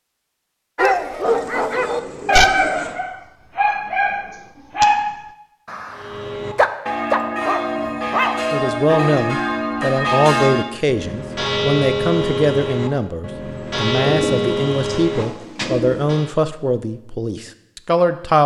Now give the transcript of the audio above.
It is well known that on all great occasions, when they come together in numbers, the mass of the English people are their own trustworthy police. Colored tile